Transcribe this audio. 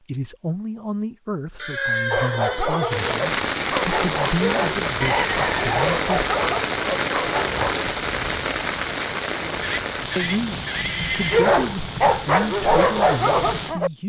It is only on the Earth, so far as we know positively, that the being of the vision is found. The moon, together with the same total waves we